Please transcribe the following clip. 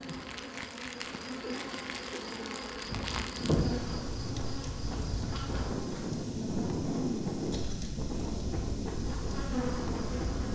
(no speech)